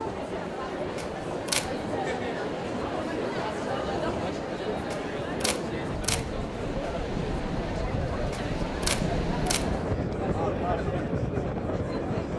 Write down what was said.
(no speech)